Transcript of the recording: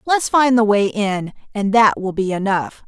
Let's find the way in, and that will be enough.